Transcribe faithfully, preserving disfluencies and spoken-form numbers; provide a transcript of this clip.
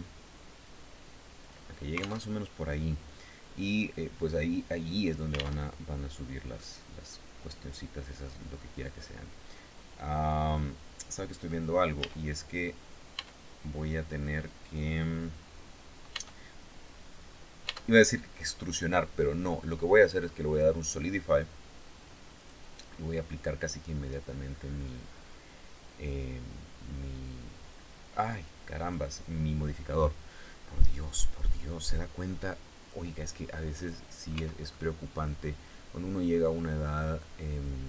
para que llegue más o menos por ahí. Y eh, pues ahí, ahí es donde van a, van a subir las, las cuestioncitas esas, lo que quiera que sean. Um, sabe que estoy viendo algo, y es que voy a tener que... Iba a decir que extrusionar, pero no. Lo que voy a hacer es que le voy a dar un Solidify. Y voy a aplicar casi que inmediatamente mi... Eh, mi ay, carambas, mi modificador. Por Dios, por Dios, se da cuenta. Oiga, es que a veces sí es, es preocupante cuando uno llega a una edad eh,